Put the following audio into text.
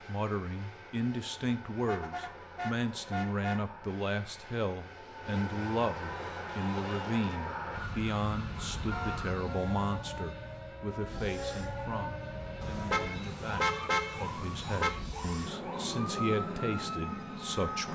Muttering indistinct words, Manston ran up the last hill, and lo! in the ravine beyond stood the terrible monster, with a face in front and one in the back of his head, since he had tasted such